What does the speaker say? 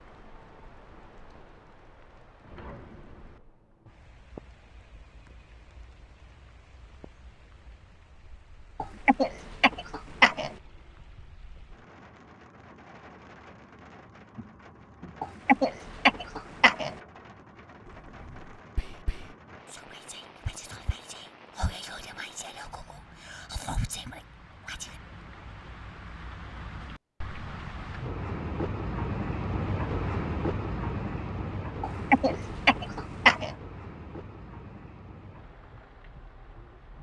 (no speech)